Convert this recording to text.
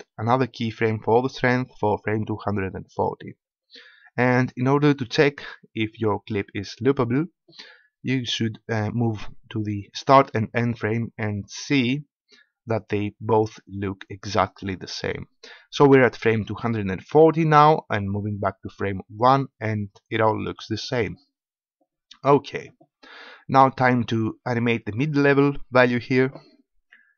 another keyframe for the strength for frame 240. And in order to check if your clip is loopable, you should move to the start and end frame and see that they both look exactly the same. So we're at frame 240 now, and moving back to frame 1, and it all looks the same. Okay, now time to animate the mid-level value here.